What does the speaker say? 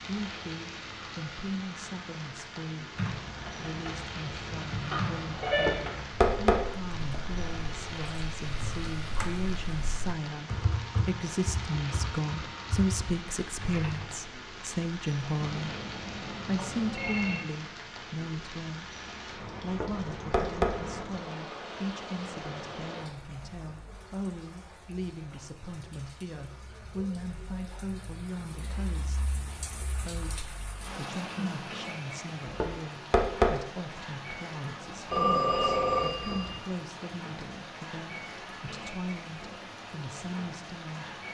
EP in Penal Supplement Spree, released from Flying Green Calm, glorious rising sea, creation's sire, existence God, so speaks experience, sage and hoary. I see it blindly, know it well, like one of a story, each incident therein can tell. Oh, leaving disappointment here, will man find hope on yonder coast? Oh, the judgment shines never clear, but often clouds its forms, and come to close the window together at twilight, when the sun is down,